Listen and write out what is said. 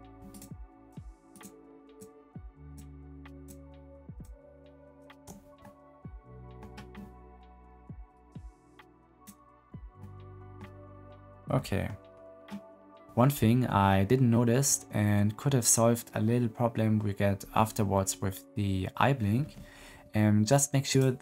Okay. One thing I didn't notice and could have solved a little problem we get afterwards with the eye blink, just make sure